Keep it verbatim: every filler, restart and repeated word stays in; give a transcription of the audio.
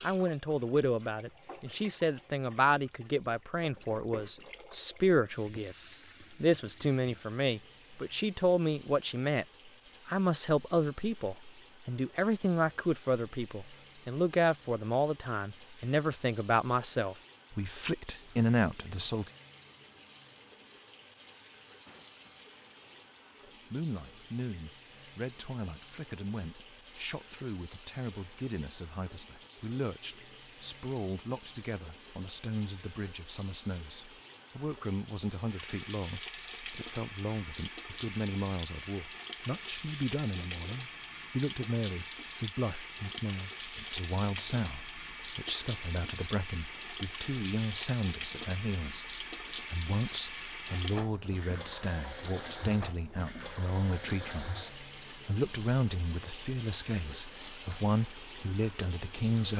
I went and told the widow about it, and she said the thing a body could get by praying for it was spiritual gifts. This was too many for me, but she told me what she meant. I must help other people, and do everything I could for other people, and look out for them all the time, and never think about myself. We flicked in and out of the salty moonlight, noon, red twilight flickered and went, shot through with the terrible giddiness of hyperspace. We lurched, sprawled, locked together on the stones of the bridge of summer snows. The workroom wasn't a hundred feet long, but it felt longer than a good many miles I'd walked. Much may be done in a morning. He looked at Mary, who blushed and smiled. It was a wild sow, which scuttled out of the bracken with two young sounders at her heels, and once a lordly red stag walked daintily out from among the tree trunks and looked around him with the fearless gaze of one who lived under the king's